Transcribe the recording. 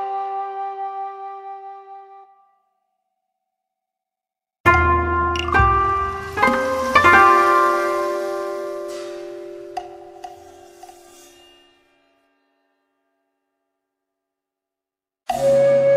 (no speech)